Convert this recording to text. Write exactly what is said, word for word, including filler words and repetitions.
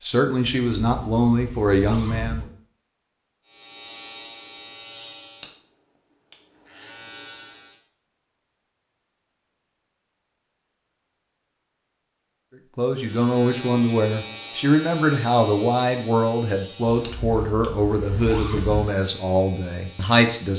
Certainly she was not lonely for a young man. Clothes you don't know which one to wear. She remembered how the wide world had flowed toward her over the hood of the Gomez all day. Heights